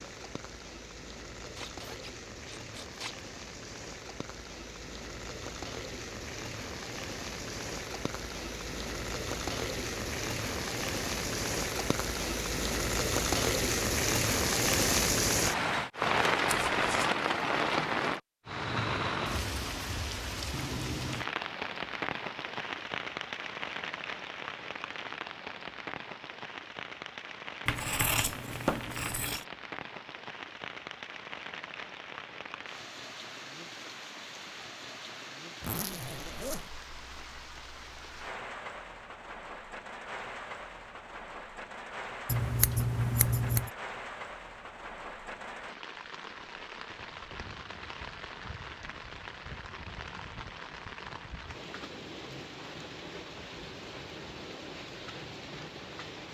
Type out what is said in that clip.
(no speech)